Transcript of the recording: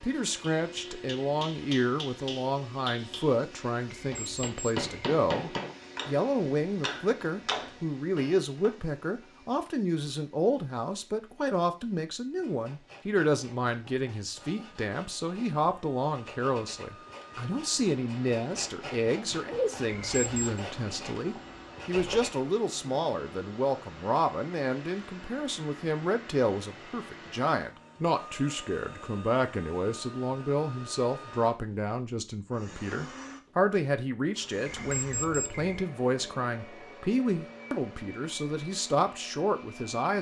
Peter scratched a long ear with a long hind foot, trying to think of some place to go. Yellow Wing the Flicker, who really is a woodpecker, often uses an old house, but quite often makes a new one. Peter doesn't mind getting his feet damp, so he hopped along carelessly. "I don't see any nest or eggs or anything," said he rather testily. He was just a little smaller than Welcome Robin, and in comparison with him, Redtail was a perfect giant. "Not too scared to come back anyway," said Longbill himself, dropping down just in front of Peter. Hardly had he reached it when he heard a plaintive voice crying, "Pee-wee!" startled Peter so that he stopped short with his eyes